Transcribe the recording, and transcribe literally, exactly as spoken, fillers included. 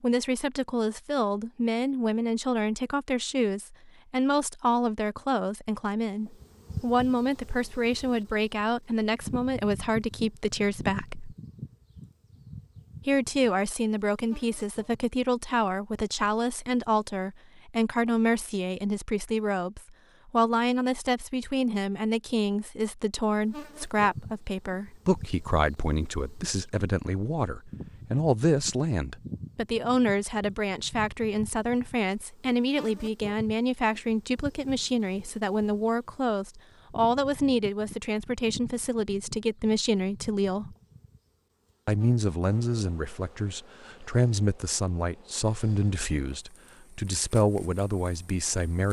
When this receptacle is filled, men, women, and children take off their shoes and most all of their clothes and climb in. One moment the perspiration would break out, and the next moment it was hard to keep the tears back. Here too are seen the broken pieces of a cathedral tower with a chalice and altar, and Cardinal Mercier in his priestly robes, while lying on the steps between him and the king's is the torn scrap of paper. "Look," he cried, pointing to it, "this is evidently water, and all this land." But the owners had a branch factory in southern France and immediately began manufacturing duplicate machinery so that when the war closed, all that was needed was the transportation facilities to get the machinery to Lille. By means of lenses and reflectors, transmit the sunlight, softened and diffused, to dispel what would otherwise be chimeric